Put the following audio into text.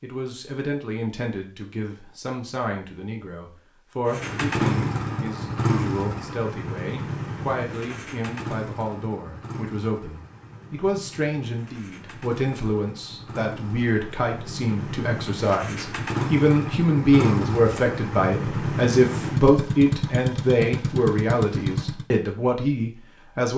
It was evidently intended to give some sign to the negro, for he came, in his usual stealthy way, quietly in by the hall door, which was open. It was strange indeed what influence that weird kite seemed to exercise. Even human beings were affected by it, as if both it and they were realities of what he, as well